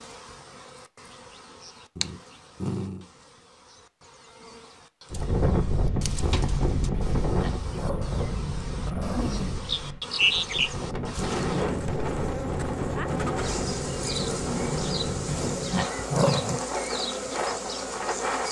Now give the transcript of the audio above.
(no speech)